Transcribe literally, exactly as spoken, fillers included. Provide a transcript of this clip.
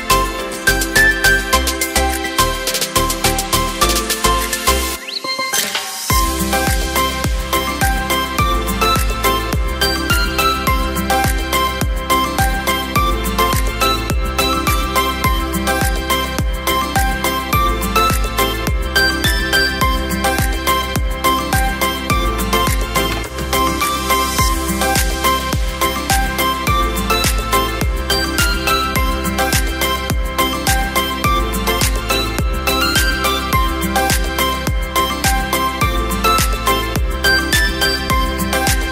(no speech)